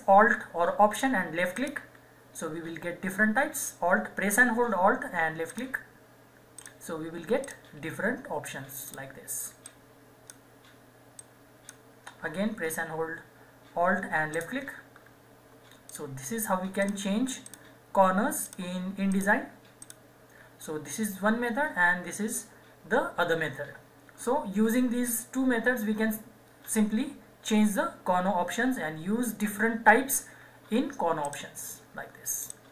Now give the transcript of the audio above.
Alt or Option and left click. So we will get different types. Alt, press and hold Alt and left click. So we will get different options like this. Again press and hold Alt and left click. So this is how we can change corners in InDesign. So this is one method and this is the other method. So using these two methods we can simply change the corner options and use different types in corner options like this.